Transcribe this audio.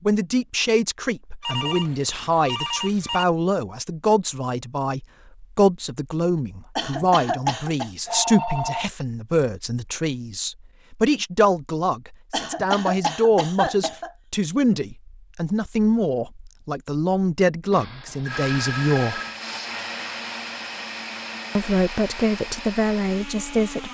when the deep shades creep and the wind is high, the trees bow low as the gods ride by, gods of the gloaming who ride on the breeze, stooping to heaven the birds and the trees. But each dull glug sits down by his door and mutters, "'Tis windy," and nothing more, like the long dead glugs in the days of yore. Rupert gave it to the valet just as it